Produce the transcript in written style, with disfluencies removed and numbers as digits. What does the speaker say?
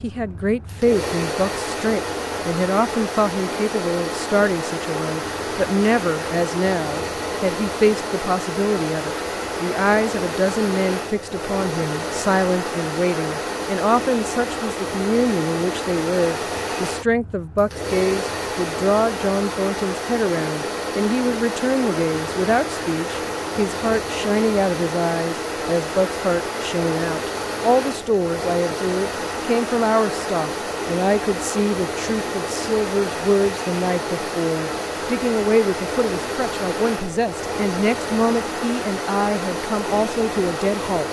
He had great faith in Buck's strength, and had often thought him capable of starting such a run, but never, as now, had he faced the possibility of it. The eyes of a dozen men fixed upon him, silent and waiting, and often such was the communion in which they lived. The strength of Buck's gaze would draw John Thornton's head around, and he would return the gaze without speech, his heart shining out of his eyes as Buck's heart shone out. All the stores, I observed, came from our stock, and I could see the truth of Silver's words the night before, digging away with the foot of his crutch like one possessed, and next moment he and I had come also to a dead halt.